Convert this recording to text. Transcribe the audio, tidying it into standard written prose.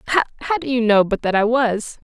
How do you know but that I was?